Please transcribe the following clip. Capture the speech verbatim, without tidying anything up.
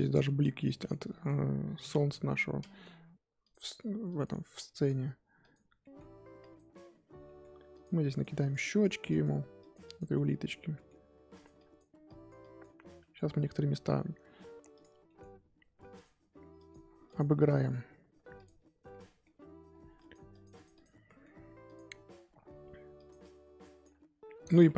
Здесь даже блик есть от э, солнца нашего в, в этом в сцене. Мы здесь накидаем щечки ему, этой улиточки. Сейчас мы некоторые места обыграем. Ну и